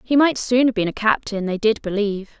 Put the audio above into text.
He might soon have been a captain, they did believe.